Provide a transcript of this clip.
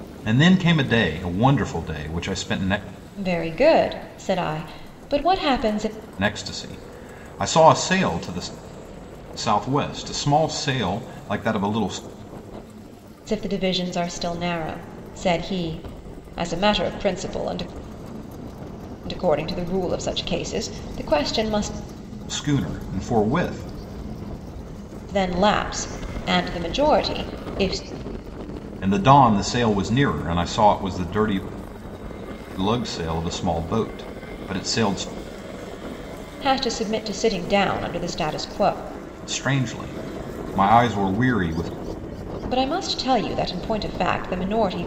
And then came a day, a wonderful day, which I spent in Very good, said I. But what happens if... in ecstasy. I saw a sail to the southwest, a small sail like that of a little... if the divisions are still narrow, said he. As a matter of principle, and according to the rule of such cases, the question must... schooner, and forthwith. Then lapse, and the majority, if... In the dawn the sail was nearer, and I saw it was the dirty lug sail of a small boat, but it sailed... had to submit to sitting down under the status quo. Strangely. My eyes were weary with... But I must tell you that in point of fact the minority